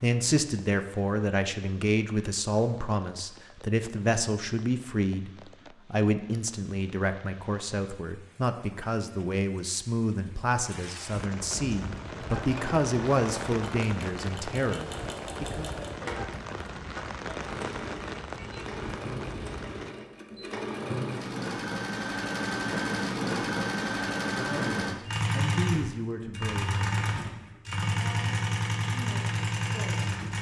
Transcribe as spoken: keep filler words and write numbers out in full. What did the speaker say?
They insisted, therefore, that I should engage with a solemn promise that if the vessel should be freed, I would instantly direct my course southward, not because the way was smooth and placid as a southern sea, but because it was full of dangers and terror. Because and these you were to brave.